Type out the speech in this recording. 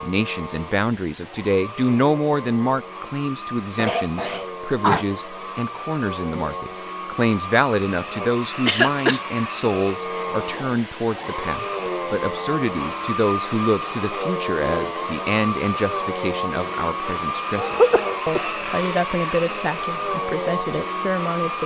nations and boundaries of today do no more than mark claims to exemptions, privileges, and corners in the market, claims valid enough to those whose minds and souls are turned towards the past, but absurdities to those who look to the future as the end and justification of our present stresses. Cut it up in a bit of sake and presented it ceremoniously